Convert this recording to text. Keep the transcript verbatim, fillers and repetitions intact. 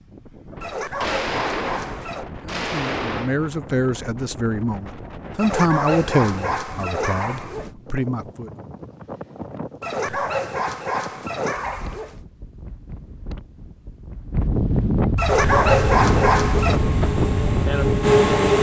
At the mayor's affairs at this very moment. Sometime I will tell you, I replied, putting my foot.